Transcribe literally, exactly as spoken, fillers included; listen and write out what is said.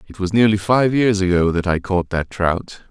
It was nearly five years ago that I caught that trout.